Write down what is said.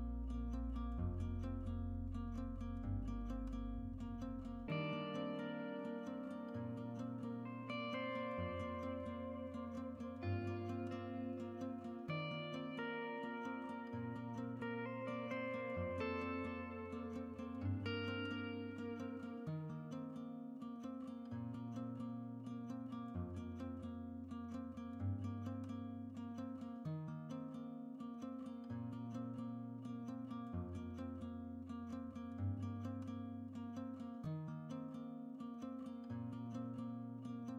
(no speech)